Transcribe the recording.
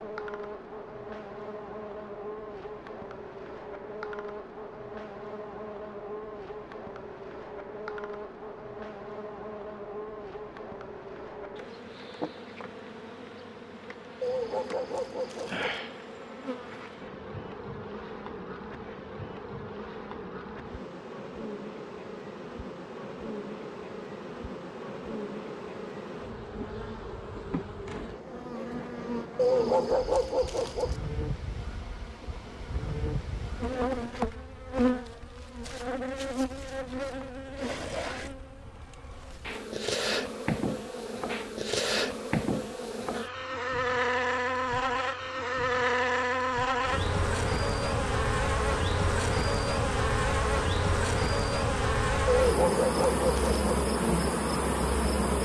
(no speech)